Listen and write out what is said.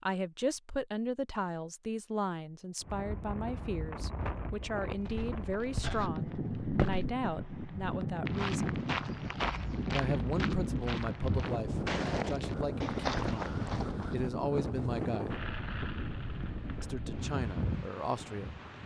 I have just put under the tiles these lines inspired by my fears, which are indeed very strong, and I doubt not without reason. But I have one principle in my public life which I should like you to keep in mind. It has always been my guide. To China or Austria,